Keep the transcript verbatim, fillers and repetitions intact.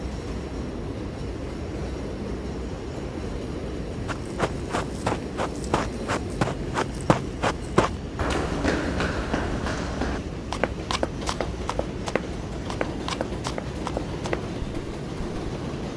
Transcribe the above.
(no speech)